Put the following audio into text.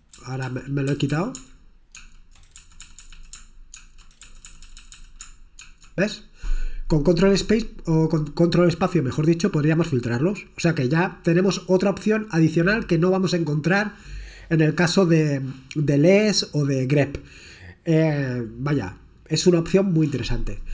Ahora me lo he quitado. ¿Ves? Con control space o con control espacio, mejor dicho, podríamos filtrarlos. O sea que ya tenemos otra opción adicional que no vamos a encontrar en el caso de LES o de grep. Vaya, es una opción muy interesante.